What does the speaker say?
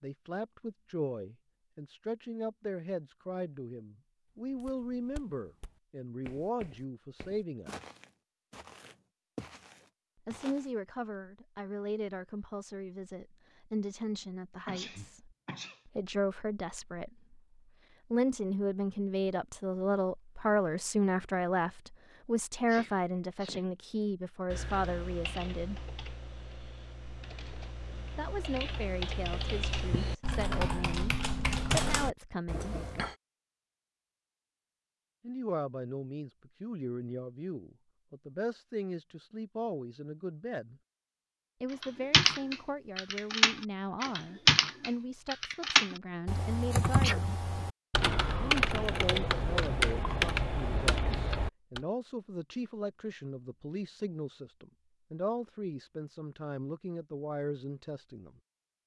They flapped with joy, and stretching up their heads cried to him, "We will remember and reward you for saving us." As soon as he recovered, I related our compulsory visit and detention at the Heights. It drove her desperate. Linton, who had been conveyed up to the little parlor soon after I left, was terrified into fetching the key before his father reascended. "That was no fairy tale, 'tis true," said old Nanny, "but now it's coming." "And you are by no means peculiar in your view, but the best thing is to sleep always in a good bed." It was the very same courtyard where we now are, and we stuck slips in the ground and made a garden. We telephoned for Halliday at the prosecutor's office, and also for the chief electrician of the police signal system, and all three spent some time looking at the wires and testing them.